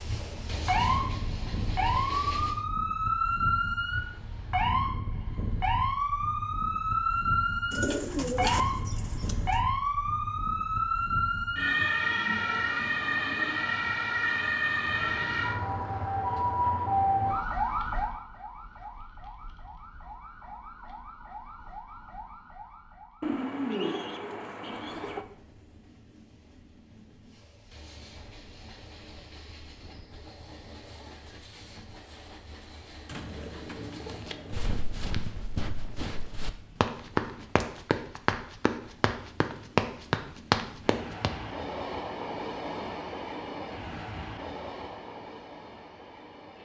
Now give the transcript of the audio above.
(no speech)